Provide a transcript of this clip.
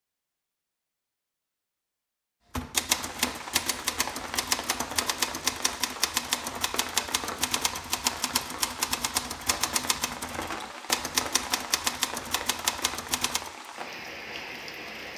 (no speech)